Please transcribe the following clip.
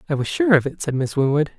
I was sure of it, said Miss Winwood.